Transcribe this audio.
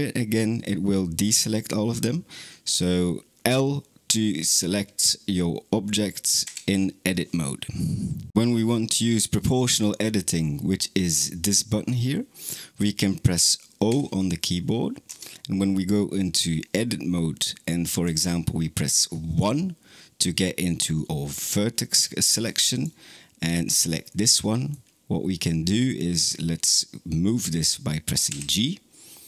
Again, it will deselect all of them. So L to select your objects in edit mode. When we want to use proportional editing, which is this button here, we can press O on the keyboard. And when we go into edit mode, and for example, we press 1 to get into our vertex selection and select this one, what we can do is let's move this by pressing G.